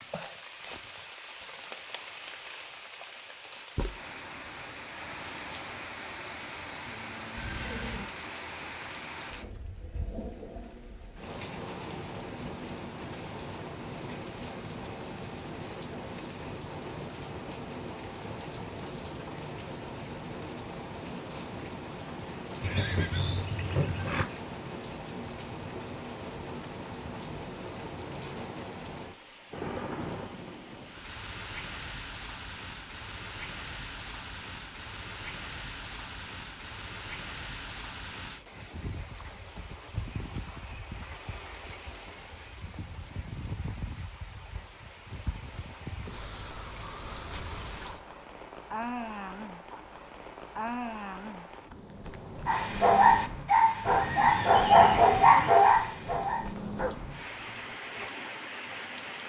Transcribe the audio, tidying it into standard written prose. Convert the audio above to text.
(no speech)